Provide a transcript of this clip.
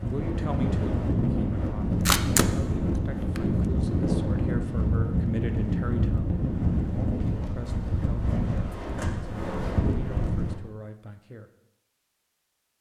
Will you tell me to keep her on? We expect to find clues of this sort here for her committed in Terrytown. Presently held on there. We wait for us to arrive back here.